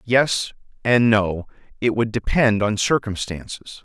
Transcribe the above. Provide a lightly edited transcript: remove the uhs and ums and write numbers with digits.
Yes and no. It would depend on circumstances.